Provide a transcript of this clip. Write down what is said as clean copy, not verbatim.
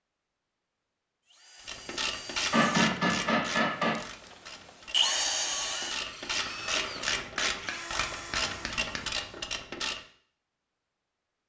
(no speech)